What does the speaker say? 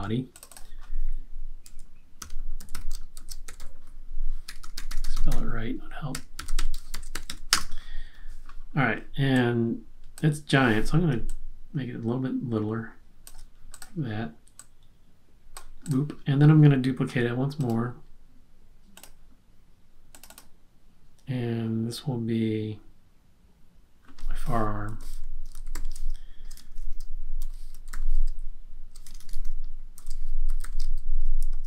body. Spell it right would help. All right, and it's giant, so I'm going to make it a little bit littler. Like that. Boop. And then I'm going to duplicate it once more. And this will be my far arm.